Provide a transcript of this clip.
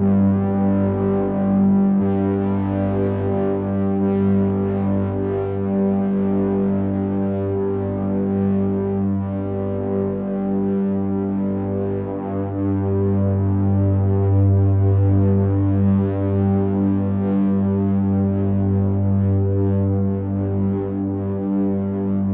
(no speech)